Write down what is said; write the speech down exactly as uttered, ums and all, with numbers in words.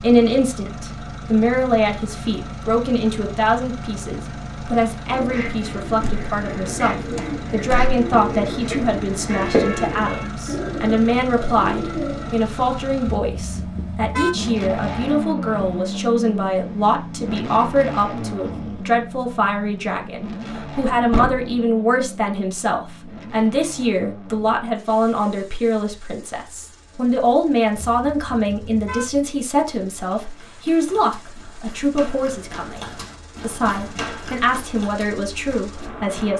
In an instant, the mirror lay at his feet, broken into a thousand pieces, but as every piece reflected part of himself, the dragon thought that he too had been smashed into atoms. And a man replied, in a faltering voice, that each year a beautiful girl was chosen by lot to be offered up to a dreadful fiery dragon, who had a mother even worse than himself, and this year the lot had fallen on their peerless princess. When the old man saw them coming in the distance, he said to himself, "Here's luck, a troop of horses coming," aside, and asked him whether it was true, as he had